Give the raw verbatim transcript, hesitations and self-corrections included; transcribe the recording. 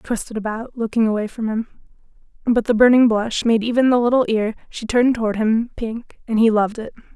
twisted about, looking away from him. But the burning blush made even the little ear she turned toward him pink, and he loved it.